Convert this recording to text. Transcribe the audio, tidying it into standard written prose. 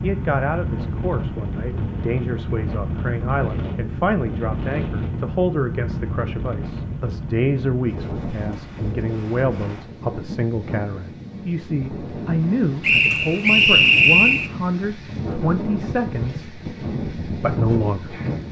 He had got out of his course one night in dangerous ways off Crane Island, and finally dropped anchor to hold her against the crush of ice. Thus days or weeks would pass in getting the whaleboat up a single cataract. You see, I knew I could hold my breath 120 seconds, but no longer.